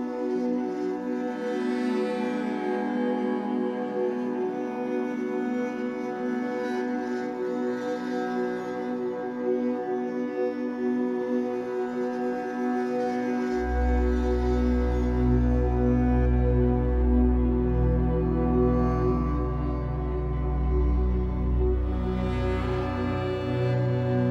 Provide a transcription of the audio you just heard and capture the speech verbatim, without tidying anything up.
(no speech)